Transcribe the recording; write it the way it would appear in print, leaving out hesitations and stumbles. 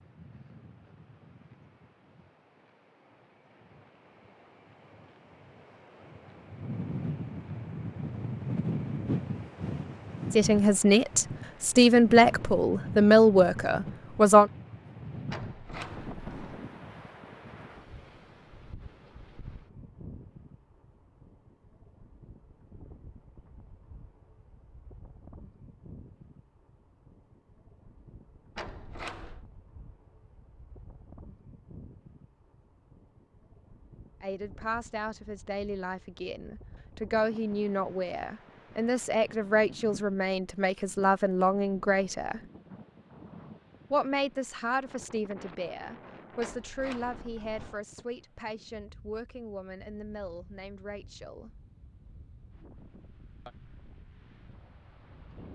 Setting his net, Stephen Blackpool, the mill worker, was on. Aided passed out of his daily life again, to go he knew not where. In this act of Rachel's remained to make his love and longing greater. What made this harder for Stephen to bear was the true love he had for a sweet, patient, working woman in the mill named Rachel.